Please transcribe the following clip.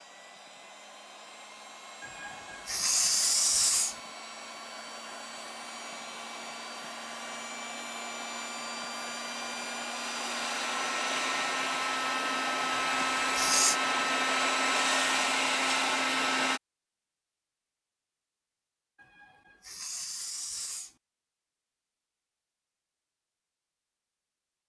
(no speech)